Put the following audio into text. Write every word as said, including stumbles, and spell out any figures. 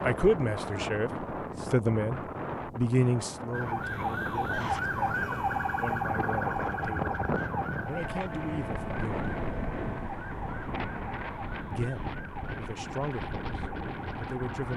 I could, Master Sheriff, said the man, beginning slowly to hand the gold pieces back, one by one upon the table. But I can't do evil for good. Again, with a stronger force, but they were driven